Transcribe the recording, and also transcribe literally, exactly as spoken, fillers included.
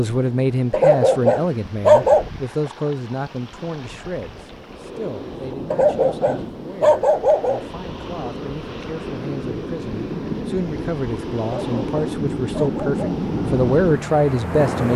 would have made him pass for an elegant man if those clothes had not been torn to shreds. Still, they did not show signs of wear, and the fine cloth beneath the careful hands of the prisoner soon recovered its gloss and the parts which were still perfect, for the wearer tried his best to make